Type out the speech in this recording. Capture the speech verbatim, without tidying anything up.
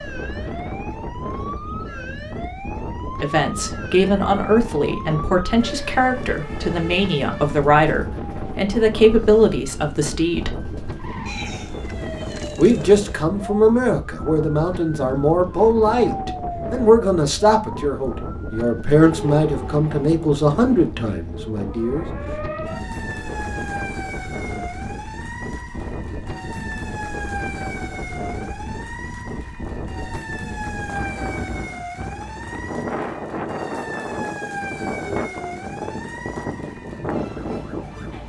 Events gave an unearthly and portentous character to the mania of the rider and to the capabilities of the steed. We've just come from America, where the mountains are more polite, and we're gonna stop at your hotel. Your parents might have come to Naples a hundred times, my dears.